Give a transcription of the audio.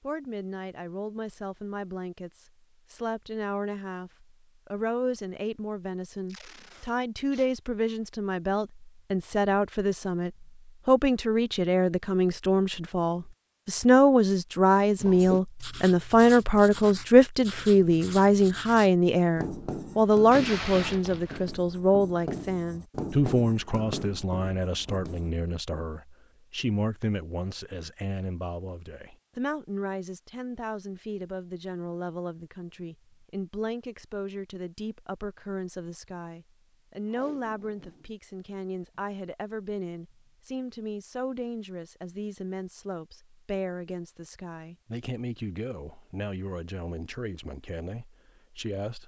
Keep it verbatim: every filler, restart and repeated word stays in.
Toward midnight I rolled myself in my blankets, slept an hour and a half, arose and ate more venison, tied two days' provisions to my belt, and set out for the summit, hoping to reach it ere the coming storm should fall. The snow was as dry as meal, and the finer particles drifted freely, rising high in the air, while the larger portions of the crystals rolled like sand. Two forms crossed this line at a startling nearness to her. She marked them at once as Anne and Bob Loveday. The mountain rises ten thousand feet above the general level of the country, in blank exposure to the deep upper currents of the sky, and no labyrinth of peaks and canyons I had ever been in seemed to me so dangerous as these immense slopes, bare against the sky. They can't make you go, now you're a gentleman tradesman, can they? She asked.